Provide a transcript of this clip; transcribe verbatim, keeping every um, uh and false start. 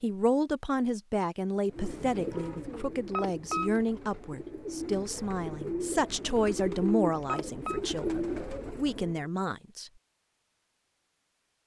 He rolled upon his back and lay pathetically with crooked legs yearning upward, still smiling. Such toys are demoralizing for children, weaken their minds.